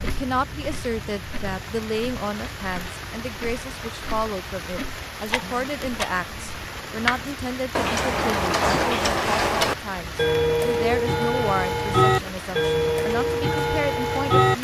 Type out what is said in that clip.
it cannot be asserted that the laying on of hands and the graces which followed from it, as recorded in the Acts, were not intended to be continued until the apostolic times, for there is no warrant for such an assumption, are not to be compared in point of view